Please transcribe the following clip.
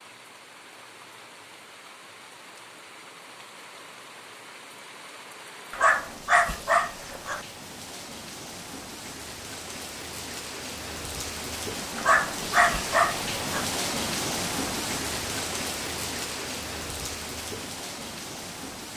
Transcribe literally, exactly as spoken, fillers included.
(no speech)